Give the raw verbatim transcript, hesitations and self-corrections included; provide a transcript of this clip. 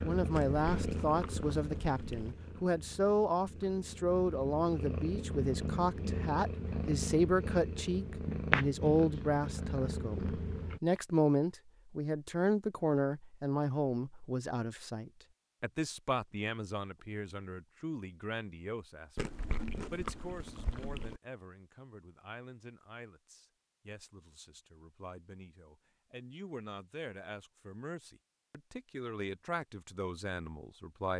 One of my last thoughts was of the captain, who had so often strode along the beach with his cocked hat, his saber-cut cheek, and his old brass telescope. Next moment, we had turned the corner, and my home was out of sight. At this spot, the Amazon appears under a truly grandiose aspect, but its course is more than ever encumbered with islands and islets. "Yes, little sister," replied Benito, "and you were not there to ask for mercy." "Particularly attractive to those animals," replied